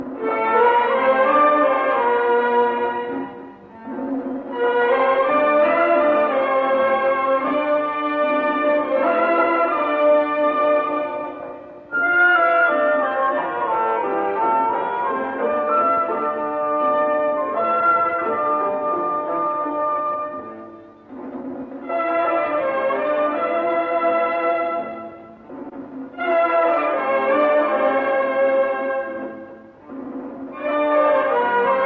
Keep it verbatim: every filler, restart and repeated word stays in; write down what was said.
(no speech)